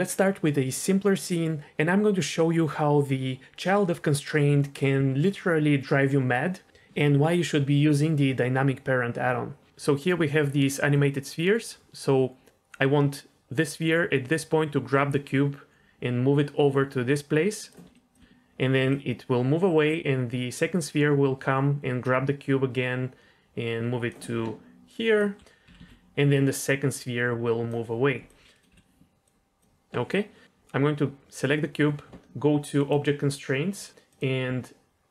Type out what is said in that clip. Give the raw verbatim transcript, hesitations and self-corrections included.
Let's start with a simpler scene, and I'm going to show you how the child of constraint can literally drive you mad, and why you should be using the dynamic parent add-on. So here we have these animated spheres. So I want this sphere at this point to grab the cube and move it over to this place. And then it will move away, and the second sphere will come and grab the cube again and move it to here. And then the second sphere will move away. Okay, I'm going to select the cube, go to Object Constraints, and